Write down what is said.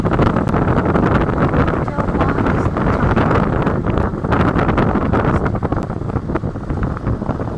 (no speech)